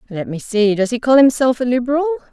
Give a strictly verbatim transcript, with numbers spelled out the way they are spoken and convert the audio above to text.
Let me see. Does he call himself a liberal?